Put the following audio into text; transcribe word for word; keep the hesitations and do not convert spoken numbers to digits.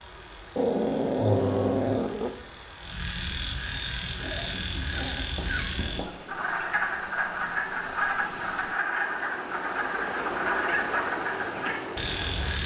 Oh no.